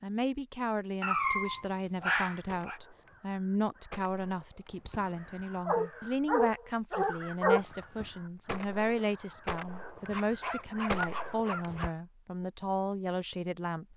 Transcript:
I may be cowardly enough to wish that I had never found it out. I am not coward enough to keep silent any longer. She's leaning back comfortably in a nest of cushions in her very latest gown, with her most becoming light falling on her from the tall, yellow-shaded lamp